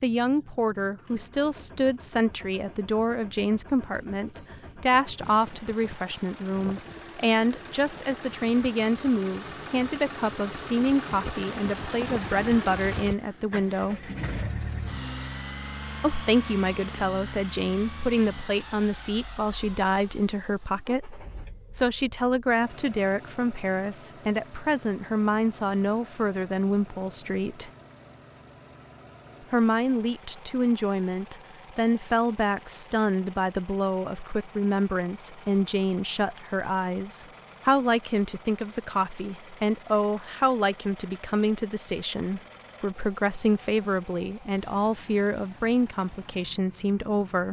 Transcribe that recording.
The young porter, who still stood sentry at the door of Jane's compartment, dashed off to the refreshment room, and, just as the train began to move, handed a cup of steaming coffee and a plate of bread and butter in at the window. "Oh, thank you, my good fellow," said Jane, putting the plate on the seat while she dived into her pocket. So she telegraphed to Derrick from Paris, and at present her mind saw no further than Wimpole Street. Her mind leaped to enjoyment, then fell back stunned by the blow of quick remembrance, and Jane shut her eyes. How like him to think of the coffee, and oh, how like him to be coming to the station. Were progressing favourably, and all fear of brain complications seemed over.